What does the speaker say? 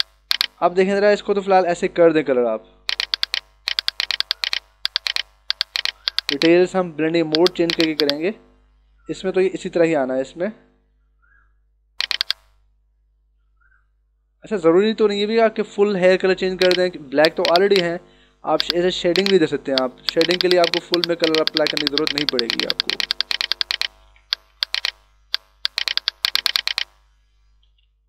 अब देखें ज़रा इसको, तो फिलहाल ऐसे कर दें कलर आप। डिटेल्स हम ब्लेंडिंग मोड चेंज करके करेंगे, इसमें तो ये इसी तरह ही आना है इसमें। अच्छा, ज़रूरी तो नहीं है भी आपके फुल हेयर कलर चेंज कर दें, ब्लैक तो ऑलरेडी हैं, आप ऐसे शेडिंग भी दे सकते हैं। आप शेडिंग के लिए आपको फुल में कलर अप्लाई करने की ज़रूरत नहीं पड़ेगी आपको।